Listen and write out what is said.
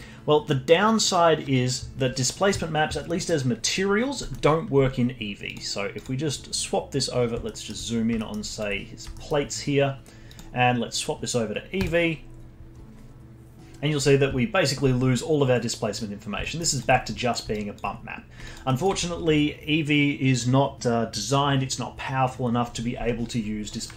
Well, the downside is that displacement maps, at least as materials, don't work in Eevee. So if we just swap this over, let's just zoom in on, say, his plates here, and let's swap this over to Eevee. And you'll see that we basically lose all of our displacement information. This is back to just being a bump map. Unfortunately, Eevee is not designed, it's not powerful enough to be able to use displacement